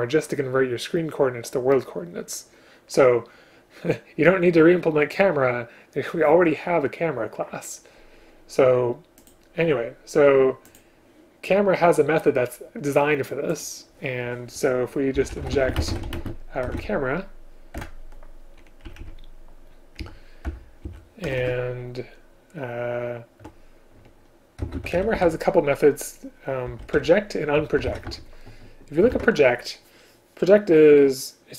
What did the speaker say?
just to convert your screen coordinates to world coordinates. So you don't need to re-implement camera. We already have a camera class. So anyway, so camera has a method that's designed for this. And so if we just inject our camera, and camera has a couple methods, project and unproject. If you look at project is